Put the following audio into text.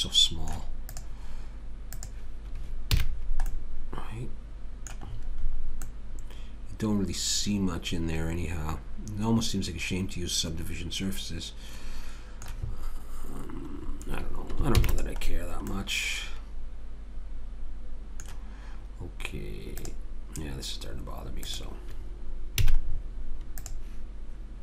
So small. Right. You don't really see much in there anyhow. It almost seems like a shame to use subdivision surfaces. I don't know that I care that much. Okay. Yeah, this is starting to bother me, so.